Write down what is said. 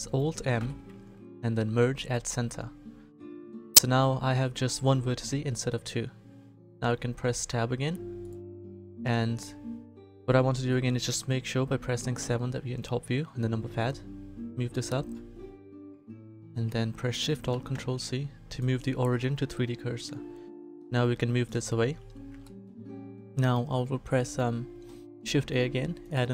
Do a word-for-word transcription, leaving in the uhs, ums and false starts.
Alt M, and then merge at center. So now I have just one vertex instead of two. Now I can press tab again, and what I want to do again is just make sure by pressing seven that we're in top view in the number pad. Move this up, and then press Shift Alt Control C to move the origin to three D cursor. Now we can move this away. Now I will press um, Shift A again, add